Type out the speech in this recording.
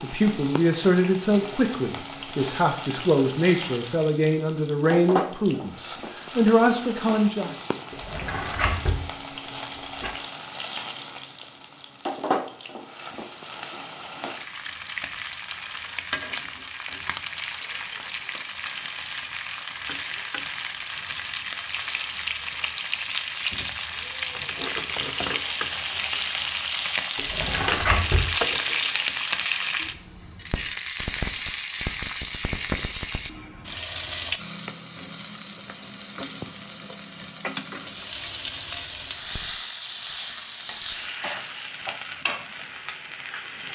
The pupil reasserted itself quickly. This half-disclosed nature fell again under the reign of Prudence, and her Astrakhan jacket.